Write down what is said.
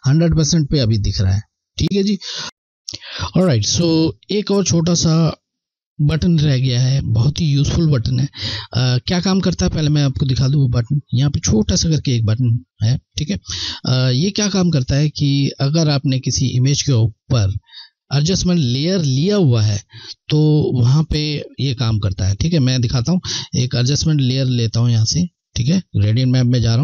100% पे अभी दिख रहा है। ठीक है जी। ऑलराइट, सो एक और छोटा सा बटन रह गया है, बहुत ही यूजफुल बटन है। क्या काम करता है पहले मैं आपको दिखा दूँ। वो बटन यहाँ पे छोटा सा करके एक बटन है, ठीक है। ये क्या काम करता है कि अगर आपने किसी इमेज के ऊपर एडजस्टमेंट लेयर लिया हुआ है तो वहाँ पे ये काम करता है। ठीक है, मैं दिखाता हूँ। एक एडजस्टमेंट लेयर लेता हूँ यहाँ से, ठीक है, ग्रेडियंट मैप में जा रहा हूँ।